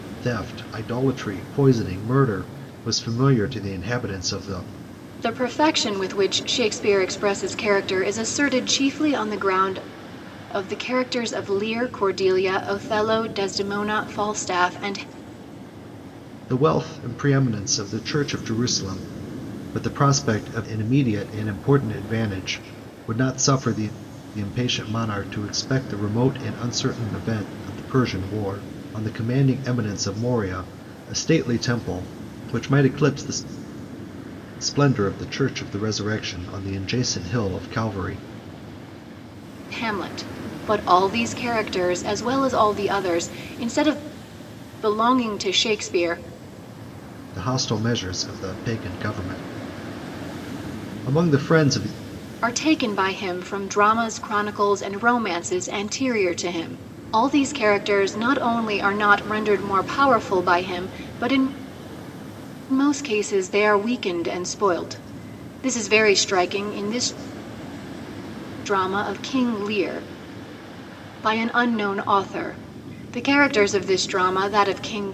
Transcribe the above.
theft, idolatry, poisoning, murder was familiar to the inhabitants of the... The perfection with which Shakespeare expresses character is asserted chiefly on the ground of the characters of Lear, Cordelia, Othello, Desdemona, Falstaff, and... the wealth and preeminence of the Church of Jerusalem, but the prospect of an immediate and important advantage, would not suffer the impatient monarch to expect the remote and uncertain event of the Persian war. On the commanding eminence of Moria, a stately temple, which might eclipse the splendor of the Church of the Resurrection on the adjacent hill of Calvary. Hamlet. But all these characters, as well as all the others, instead of belonging to Shakespeare, the hostile measures of the pagan government, among the friends of are taken by him from dramas, chronicles, and romances anterior to him. All these characters not only are not rendered more powerful by him, but in most cases they are weakened and spoilt. This is very striking in this drama of King Lear, by an unknown author. The characters of this drama, that of King